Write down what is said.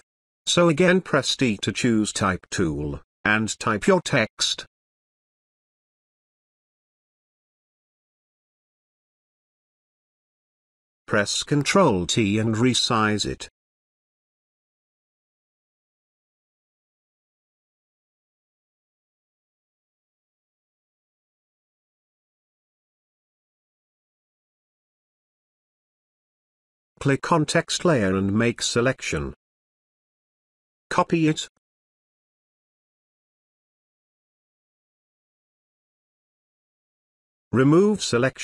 So again press D to choose Type tool, and type your text. Press Ctrl T and resize it. Click on text layer and make selection. Copy it. Remove selection.